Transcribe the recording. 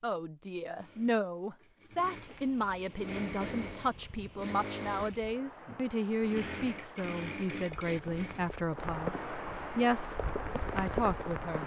Oh dear, no. That, in my opinion, doesn't touch people much nowadays. Sorry to hear you speak so, he said gravely, after a pause. Yes, I talked with her.